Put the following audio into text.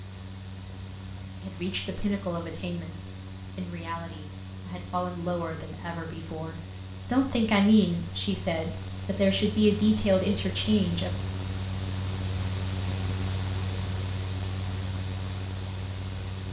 I had reached the pinnacle of attainment. In reality, I had fallen lower than ever before. "Don't think I mean," she said, "that there should be a detailed interchange of